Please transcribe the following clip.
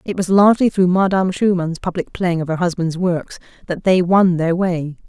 It was largely through Madame Schumann's public playing of her husband's works that they won their way.